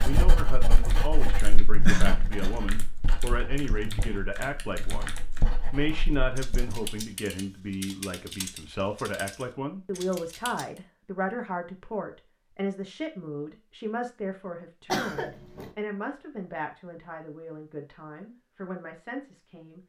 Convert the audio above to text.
We know her husband was always trying to bring her back to be a woman, or at any rate to get her to act like one. May she not have been hoping to get him to be like a beast himself, or to act like one? The wheel was tied, the rudder hard to port, and as the ship moved, she must therefore have turned, and it must have been back to untie the wheel in good time, for when my senses came,